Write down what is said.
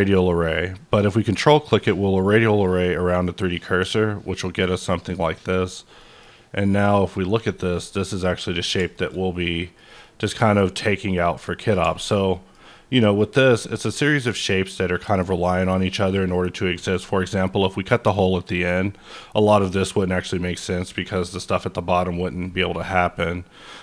radial array, but if we control click it, we'll radial array around a 3D cursor, which will get us something like this. And now if we look at this, this is actually the shape that we'll be just kind of taking out for KidOps. So, you know, with this, it's a series of shapes that are kind of relying on each other in order to exist. For example, if we cut the hole at the end, a lot of this wouldn't actually make sense because the stuff at the bottom wouldn't be able to happen.